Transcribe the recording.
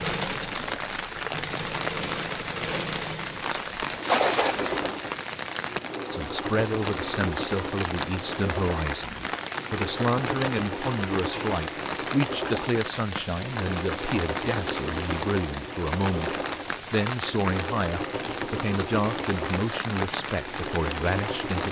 Spread over the semicircle of the eastern horizon, with a slanting and ponderous flight, reached the clear sunshine and appeared dazzlingly brilliant for a moment, then, soaring higher, became a dark and motionless speck before it vanished into